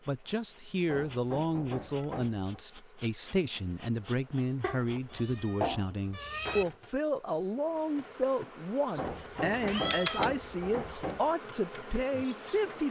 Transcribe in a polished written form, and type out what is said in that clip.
But just here the long whistle announced a station, and the brakeman hurried to the door shouting, "Fulfill a long-felt want, and as I see it, ought to pay